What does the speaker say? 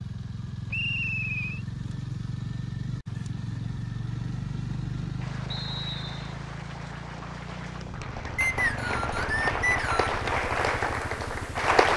(no speech)